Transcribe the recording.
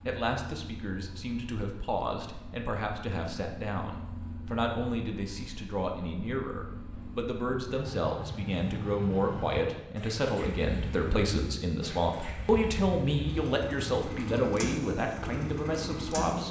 At last the speakers seemed to have paused, and perhaps to have sat down; for not only did they cease to draw any nearer, but the birds themselves began to grow more quiet, and to settle again to their places in the swamp. "So you tell me you'll let yourself be led away with that kind of a mess of swabs?"